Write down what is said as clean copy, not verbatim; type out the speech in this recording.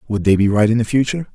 Would they be right in the future?